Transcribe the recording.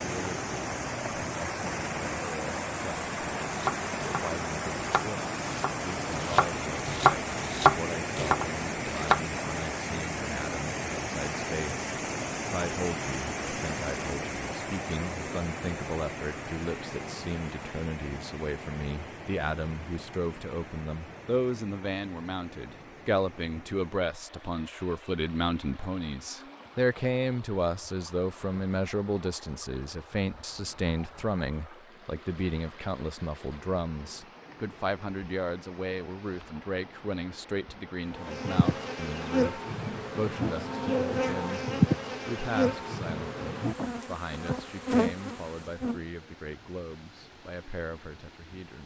I told you, think I told you, speaking with unthinkable effort through lips that seemed eternities away from me, the atom who strove to open them. Those in the van were mounted, galloping two abreast upon sure-footed mountain ponies. There came to us, as though from immeasurable distances, a faint, sustained thrumming, like the beating of countless muffled drums. Good 500 yards away were Ruth and Drake, running straight to the green tunnel's mouth, and then Ruth motioned us to keep within. We passed silently. Behind us she came, followed by 3 of the great globes, by a pair of her tetrahedrons.